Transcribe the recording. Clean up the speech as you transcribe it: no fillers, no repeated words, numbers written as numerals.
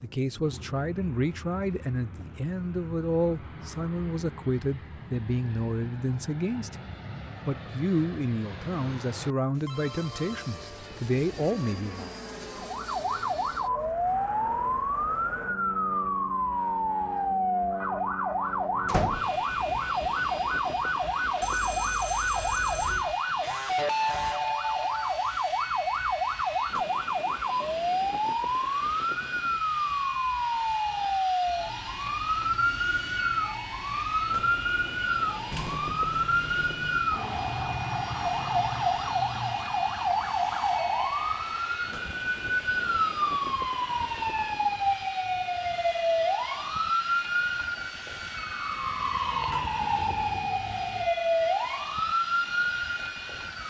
The case was tried and retried, and at the end of it all Simon was acquitted, there being no evidence against him. But you, in your towns, are surrounded by temptation. Today all may be well.